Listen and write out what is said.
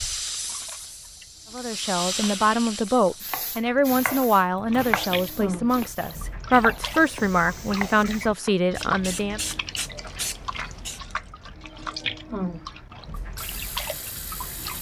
of other shells in the bottom of the boat, and every once in a while another shell was placed amongst us. Robert's first remark when he found himself seated on the damp